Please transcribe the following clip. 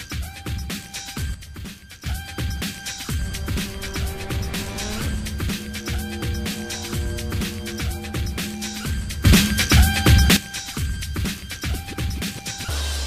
(no speech)